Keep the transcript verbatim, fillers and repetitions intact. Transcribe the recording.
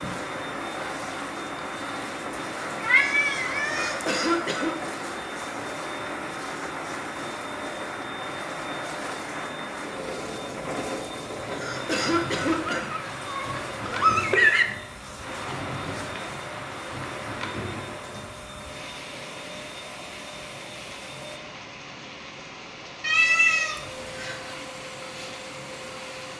(no speech)